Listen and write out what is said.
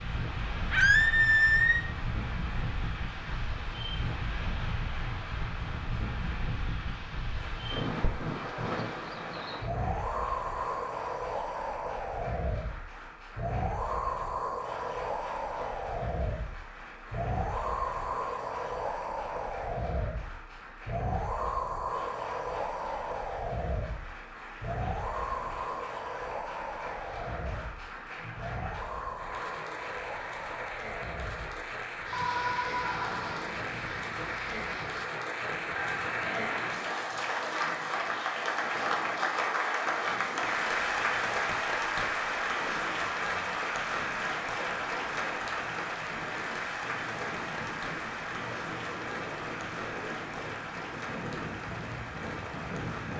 (no speech)